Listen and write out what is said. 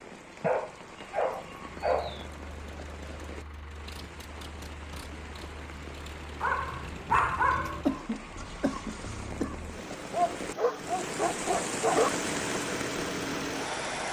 (no speech)